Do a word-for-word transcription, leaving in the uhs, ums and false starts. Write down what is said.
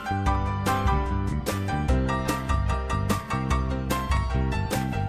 (no speech)